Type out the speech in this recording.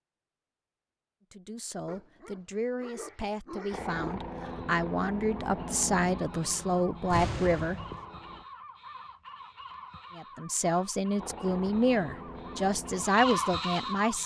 To do so, the dreariest path to be found, I wandered up the side of the slow black river, at themselves in its gloomy mirror, just as I was looking at myself.